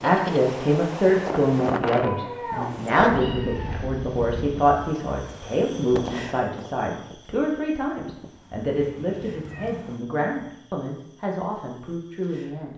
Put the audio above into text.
After this came a third stone like the others, and now Digger looked towards the horse he saw its tail move from side to side 2 or 3 times, and that it lifted its head from the ground. Has often proved true in the end.